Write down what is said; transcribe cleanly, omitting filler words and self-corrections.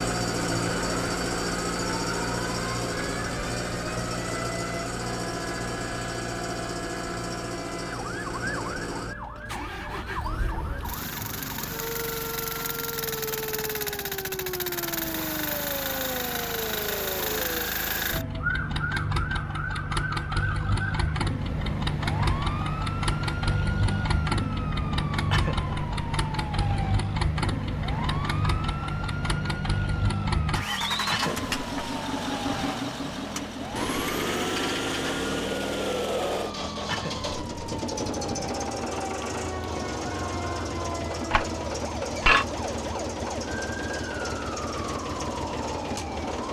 (no speech)